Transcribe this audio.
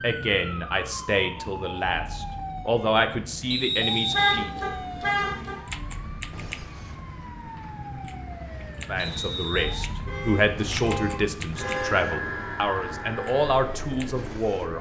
Again, I stayed till the last, although I could see the enemy's feet. Vance of the rest, who had the shorter distance to travel. Ours and all our tools of war